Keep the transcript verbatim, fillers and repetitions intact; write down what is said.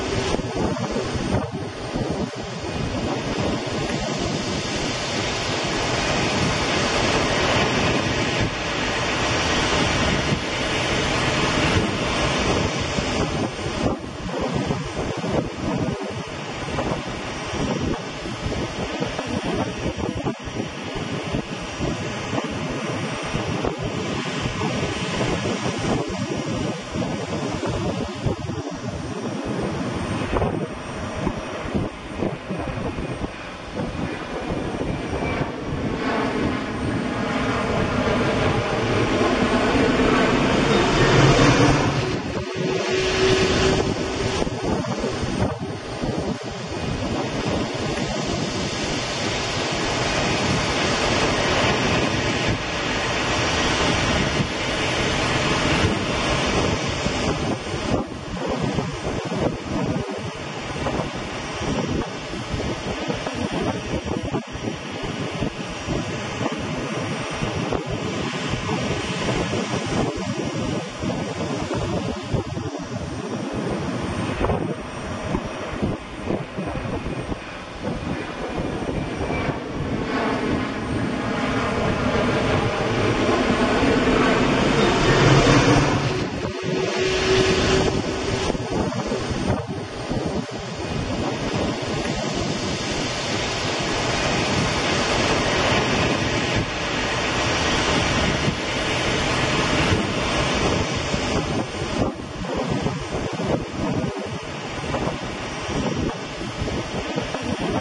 (no speech)